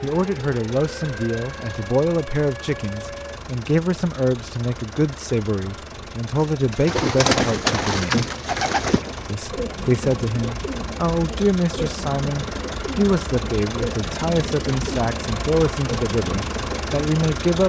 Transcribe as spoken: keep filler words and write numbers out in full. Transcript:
He ordered her to roast some veal and to boil a pair of chickens, and gave her some herbs to make a good savoury, and told her to bake the best part she could make. They said to him, "Oh, dear Mistress Simon, do us the favour to tie us up in sacks and throw us into the river, that we may give up